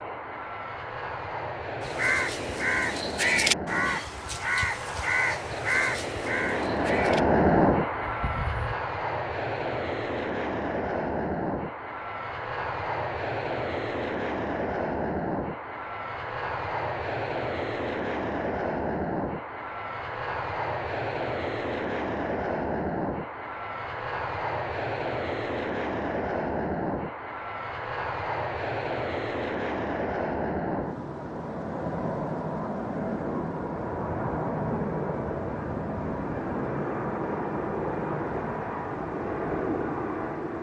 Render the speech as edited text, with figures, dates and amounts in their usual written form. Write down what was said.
(no speech)